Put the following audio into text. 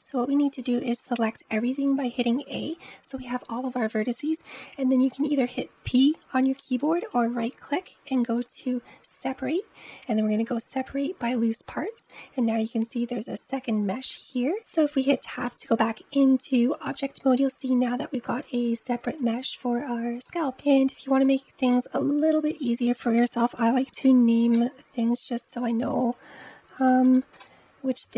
So what we need to do is select everything by hitting A, so we have all of our vertices, and then you can either hit P on your keyboard or right click and go to separate, and then we're going to go separate by loose parts, and now you can see there's a second mesh here. So if we hit tab to go back into object mode, you'll see now that we've got a separate mesh for our scalp. And if you want to make things a little bit easier for yourself, I like to name things just so I know which